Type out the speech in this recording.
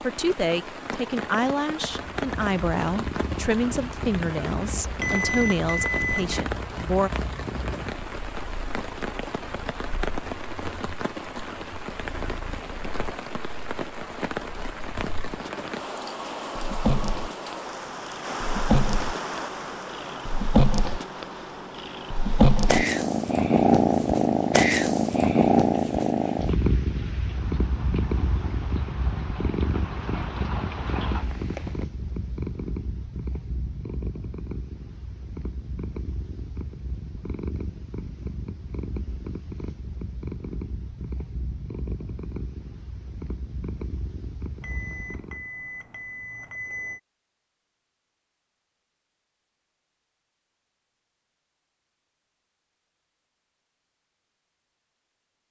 For toothache, take an eyelash, an eyebrow, trimmings of the fingernails, and toenails of the patient.